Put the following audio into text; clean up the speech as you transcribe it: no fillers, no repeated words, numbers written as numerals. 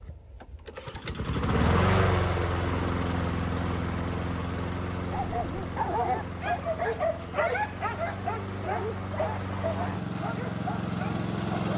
(no speech)